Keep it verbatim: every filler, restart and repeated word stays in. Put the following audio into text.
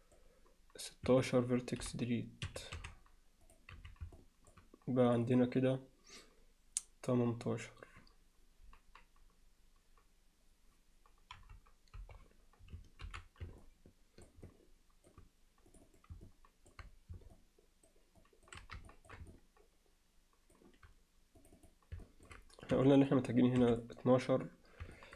ستاشر فيرتكس ديليت، بقى عندنا كده تمنتاشر. احنا قلنا ان احنا محتاجين هنا اتناشر